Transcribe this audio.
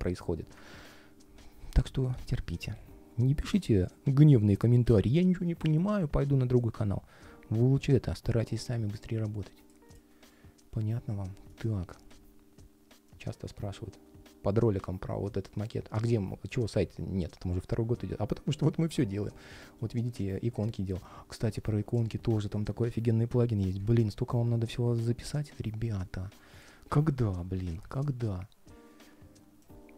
происходит. Так что терпите. Не пишите гневные комментарии. Я ничего не понимаю, пойду на другой канал. Вы лучше старайтесь сами быстрее работать. Понятно вам? Так. Часто спрашивают под роликом про вот этот макет. А где, чего сайт нет? Там уже 2-й год идет. А потому что вот мы все делаем. Вот видите, иконки делал. Кстати, про иконки тоже. Там такой офигенный плагин есть. Блин, столько вам надо всего записать. Ребята. Когда, блин, когда?